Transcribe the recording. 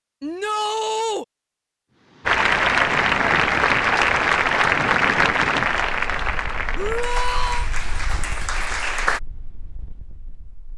No!